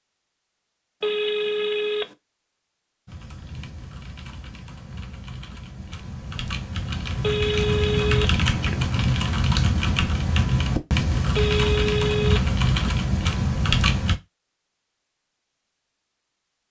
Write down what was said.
(no speech)